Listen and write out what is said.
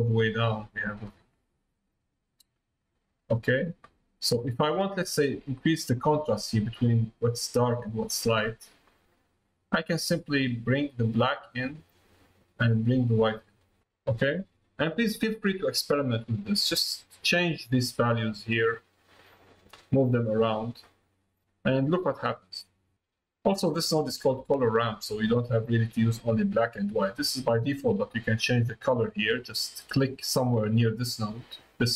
the way down. We have okay. So if I want, let's say, increase the contrast here between what's dark and what's light, I can simply bring the black in and bring the white in. Okay. And please feel free to experiment with this. Just change these values here, move them around, and look what happens. Also, this node is called color ramp, so you don't have really to use only black and white. This is by default, but you can change the color here. Just click somewhere near this node, this